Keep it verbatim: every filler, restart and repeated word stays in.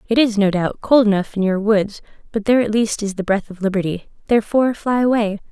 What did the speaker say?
It is, no doubt, cold enough in your woods, but there at least is the breath of liberty. Therefore fly away.